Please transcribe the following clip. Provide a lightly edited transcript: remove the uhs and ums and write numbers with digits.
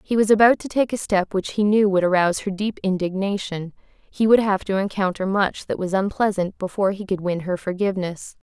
He was about to take a step which he knew would arouse her deep indignation. He would have to encounter much that was unpleasant before he could win her forgiveness.